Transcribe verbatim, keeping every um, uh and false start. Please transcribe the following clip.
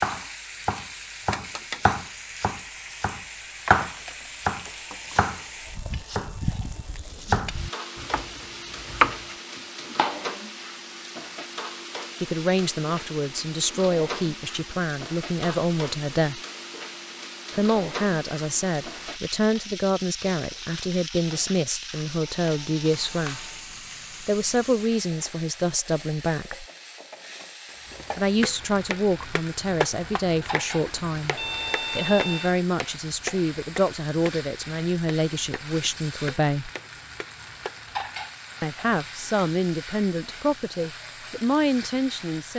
He could arrange them afterwards and destroy or keep as she planned, looking ever onward to her death. Clement had, as I said, returned to the gardener's garret after he had been dismissed from the Hotel Duguay-Souin. There were several reasons for his thus doubling back, but I used to try to walk upon the terrace every day for a short time. It hurt me very much, it is true, but the doctor had ordered it, and I knew her ladyship wished me to obey. I have some independent property, but my intention in